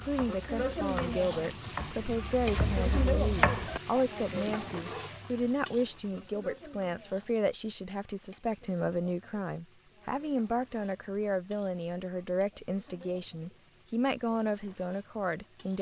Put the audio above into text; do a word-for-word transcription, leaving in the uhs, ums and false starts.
including the crestfallen Gilbert, proposed various plans of relief, all except Nancy, who did not wish to meet Gilbert's glance for fear that she should have to suspect him of a new crime. Having embarked on a career of villainy under her direct instigation, he might go on of his own accord, endeavoring